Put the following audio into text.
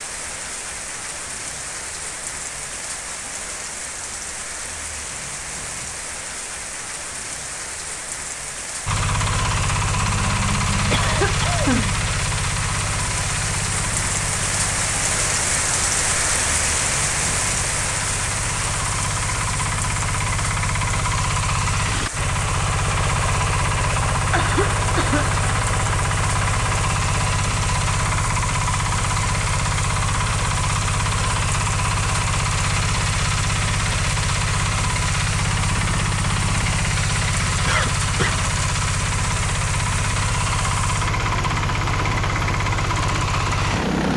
(no speech)